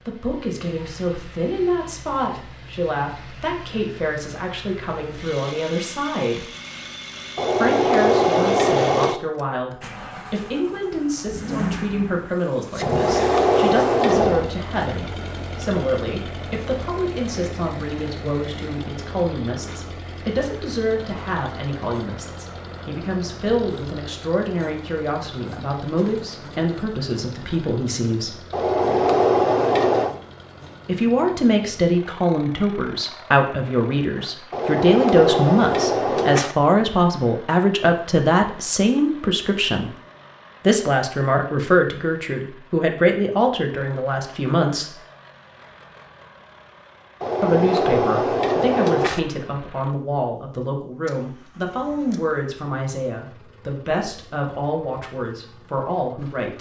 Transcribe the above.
"The book is getting so thin in that spot," she laughed, "that Kate Ferris is actually coming through on the other side." Frank Harris once said of Oscar Wilde, "If England insists on treating her criminals like this, she doesn't deserve to heaven." Similarly, if the public insists on bringing its woes to its colyumists, it doesn't deserve to have any colyumists. He becomes filled with an extraordinary curiosity about the motives and the purposes of the people he sees. If you are to make steady column-topers out of your readers, your daily dose must, as far as possible, average up to that same prescription. This last remark referred to Gertrude, who had greatly altered during the last few months. Of a newspaper, I think I would have painted up on the wall of the local room the following words from Isaiah, the best of all watchwords for all who write.